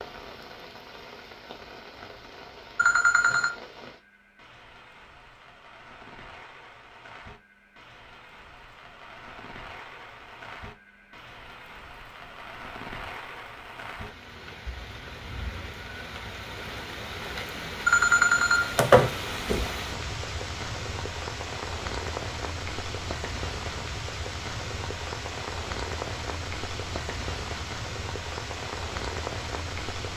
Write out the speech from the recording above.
(no speech)